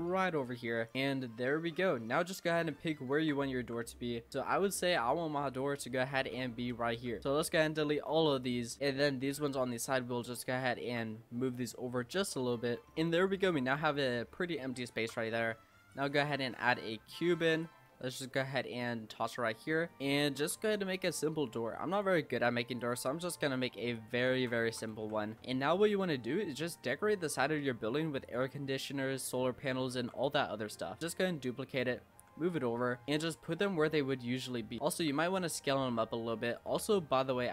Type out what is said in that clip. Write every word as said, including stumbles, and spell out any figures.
right over here. And there we go. Now just go ahead and pick where you want your door to be. So I would say I want my door to go ahead and be right here. So let's go ahead and delete all of these, and then these ones on the side, we'll just go ahead and move these over just a little bit. And there we go. We now have a pretty empty space right there. Now go ahead and add a cube in. Let's just go ahead and toss it right here, and just go ahead and make a simple door. I'm not very good at making doors, so I'm just gonna make a very very simple one. And now what you want to do is just decorate the side of your building with air conditioners, solar panels, and all that other stuff. Just go ahead and duplicate it, move it over, and just put them where they would usually be. Also, you might want to scale them up a little bit. Also, by the way,